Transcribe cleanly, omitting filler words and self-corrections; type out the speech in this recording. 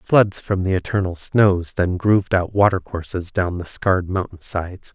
Floods from the eternal snows then grooved out watercourses down the scarred mountainsides,